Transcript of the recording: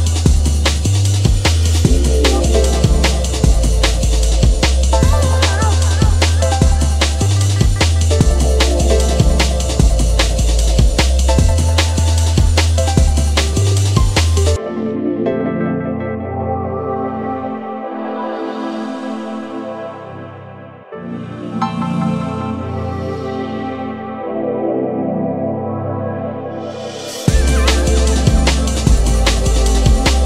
(no speech)